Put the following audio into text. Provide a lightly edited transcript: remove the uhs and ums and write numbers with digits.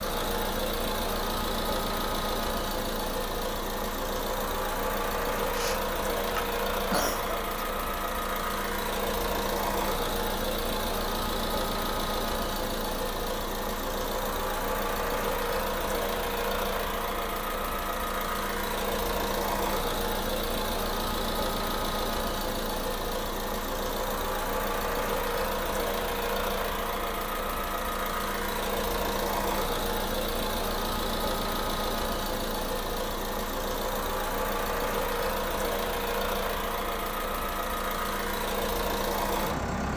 (no speech)